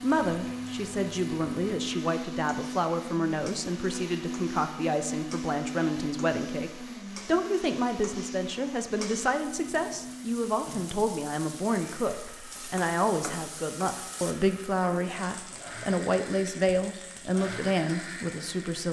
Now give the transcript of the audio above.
"Mother," she said jubilantly as she wiped a dab of flour from her nose and proceeded to concoct the icing for Blanche Remington's wedding cake, "don't you think my business venture has been a decided success? You have often told me I am a born cook, and I always have good luck." Wore a big flowery hat and a white lace veil and looked at Anne with a supercilious